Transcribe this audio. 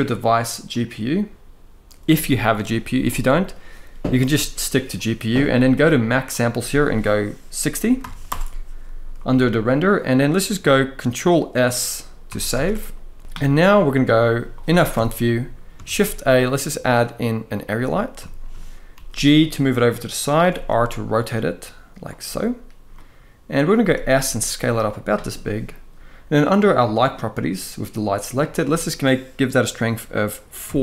device GPU. If you have a GPU, if you don't, you can just stick to GPU and then go to max samples here and go 60 under the render. And then let's just go Control S to save. And now we're gonna go in our front view, Shift A, let's just add in an area light. G to move it over to the side, R to rotate it like so. And we're gonna go S and scale it up about this big. And then under our light properties with the light selected, let's just give that a strength of 4.